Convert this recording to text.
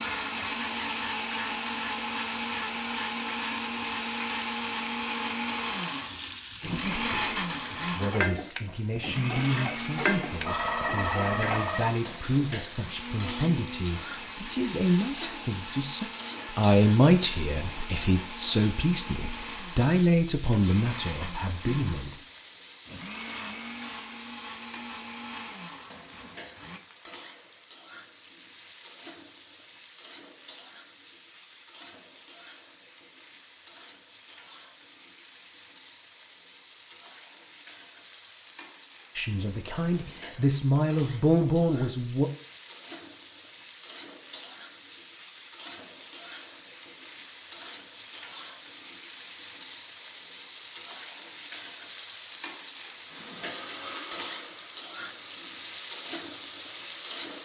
Whether this inclination be insensate, or rather a valid proof of such propensity, it is a nice thing to say. I might here, if it so pleased me, dilate upon the matter of habiliment. Of the kind, the smile of Bonbon was